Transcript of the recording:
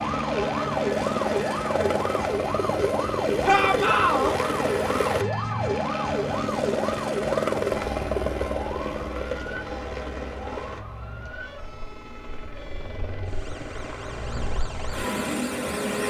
(no speech)